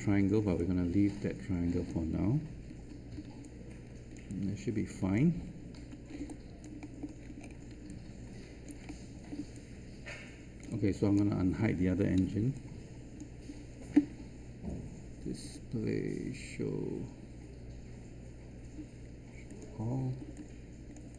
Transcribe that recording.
triangle, but we're going to leave that triangle for now. And that should be fine. Okay, so I'm going to unhide the other engine. Display, show all.